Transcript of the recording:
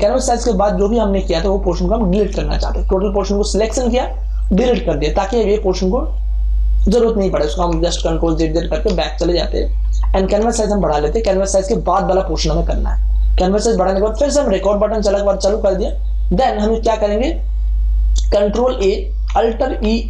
Canvas size के बाद जो भी हमने किया था वो पोर्शन को हम डिलीट करना चाहते हैं। टोटल पोर्शन को सिलेक्शन किया, डिलीट कर दिया, ताकि ये पोर्शन को जरूरत नहीं पड़े। उसको हम जस्ट कंट्रोल Z करके बैक चले जाते हैं एंड कैनवस साइज हम बढ़ा लेते हैं। कैनवस साइज के बाद वाला पोर्शन हमें करना है। कैनवस साइज बढ़ाने के बाद फिर से हम रिकॉर्ड बटन चालू कर दिया। देन हम क्या करेंगे, कंट्रोल A अल्टर E